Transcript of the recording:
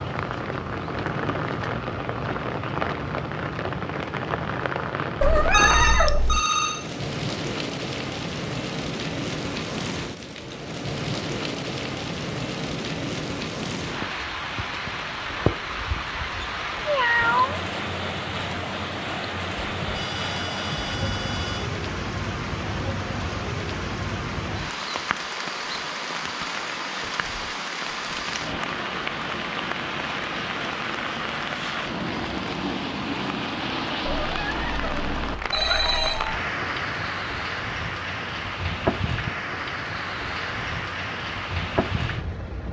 (no speech)